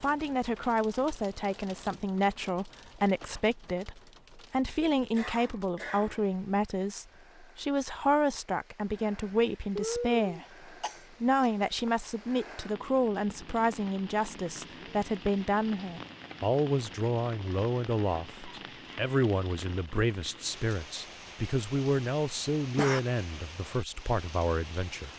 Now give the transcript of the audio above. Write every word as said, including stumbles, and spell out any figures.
finding that her cry was also taken as something natural and expected, and feeling incapable of altering matters, she was horror-struck and began to weep in despair, knowing that she must submit to the cruel and surprising injustice that had been done her. All was drawing low and aloft. Everyone was in the bravest spirits, because we were now so near an end of the first part of our adventure.